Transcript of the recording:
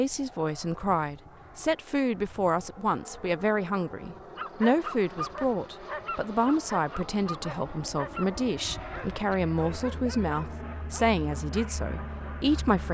raised his voice and cried, "Set food before us at once. We are very hungry." No food was brought, but the Barmecide pretended to help himself from a dish and carry a morsel to his mouth, saying as he did so, "Eat, my friend.